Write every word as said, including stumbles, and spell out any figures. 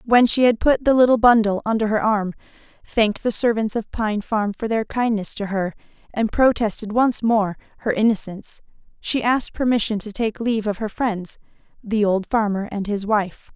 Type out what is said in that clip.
When she had put the little bundle under her arm, thanked the servants of Pine Farm for their kindness to her, and protested once more her innocence, she asked permission to take leave of her friends, the old farmer and his wife.